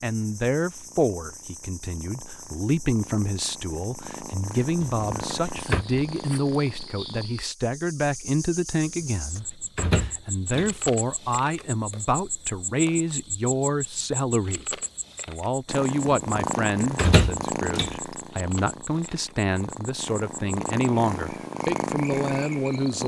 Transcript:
And therefore, he continued, leaping from his stool and giving Bob such a dig in the waistcoat that he staggered back into the tank again, and therefore I am about to raise your salary. Well, I'll tell you what, my friend, said Scrooge, I am not going to stand this sort of thing any longer. Take from the land one who